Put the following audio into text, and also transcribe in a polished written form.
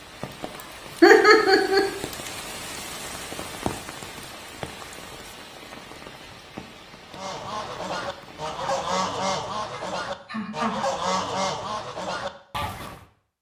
(no speech)